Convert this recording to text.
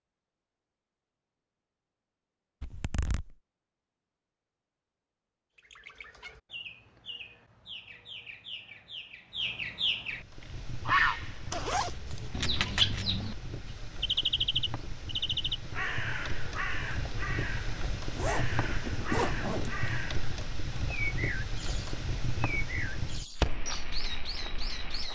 (no speech)